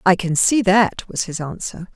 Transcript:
"I can see that," was his answer.